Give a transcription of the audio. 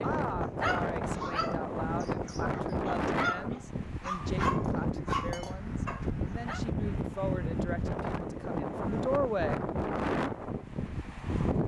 Ah, Clara exclaimed out loud and clapped her gloved hands, and Jacob clapped his bare ones. And then she moved forward and directed people to come in from the doorway.